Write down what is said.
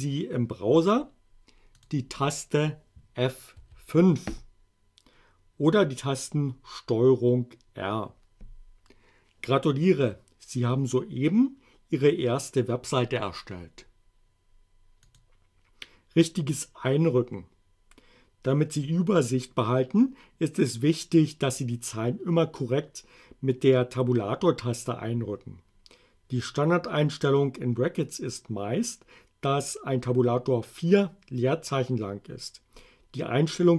Sie im Browser die Taste F5 oder die Tasten STRG R. Gratuliere, Sie haben soeben Ihre erste Webseite erstellt. Richtiges Einrücken. Damit Sie Übersicht behalten, ist es wichtig, dass Sie die Zahlen immer korrekt mit der Tabulator-Taste einrücken. Die Standardeinstellung in Brackets ist meist, dass ein Tabulator 4 Leerzeichen lang ist. Die Einstellung